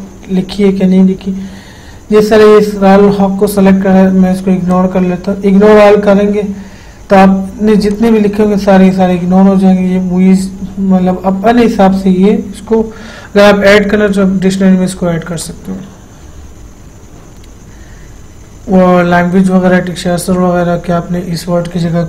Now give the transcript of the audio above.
लिखी है कि नहीं लिखी। जिस तरह इस रॉयल हॉक को सेलेक्ट करा है, मैं इसको इग्नोर कर लेता हूँ। इग्नोर ऑल करेंगे तो आपने जितने भी लिखे होंगे सारे इग्नोर हो जाएंगे। ये मूवीज मतलब अपने हिसाब से ये इसको अगर आप ऐड करना तो डिक्शनरी में इसको ऐड कर सकते हो। और लैंग्वेज वगैरह टेक्सचर वगैरह कि आपने इस वर्ड की जगह